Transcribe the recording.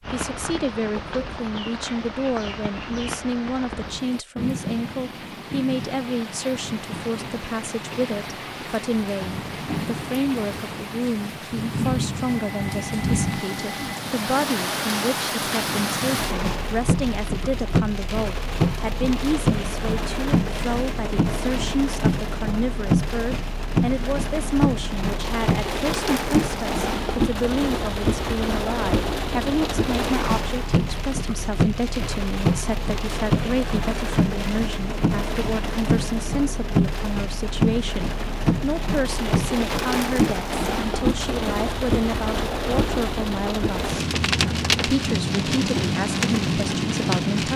He succeeded very quickly in reaching the door when, loosening one of the chains from his ankle, he made every exertion to force the passage with it, but in vain. The framework of the room being far stronger than was anticipated, the body from which it had been taken, resting as it did upon the rope, had been easily swayed to and fro by the exertions of the carnivorous bird, and it was this motion which had at first impressed us with the belief of its being alive. Having explained my object, he expressed himself indebted to me, and said that he felt greatly better from the immersion, afterward conversing sensibly upon our situation. No person was seen upon her decks until she arrived within about a quarter of a mile of us. Peters repeatedly asked him questions about Nantucket.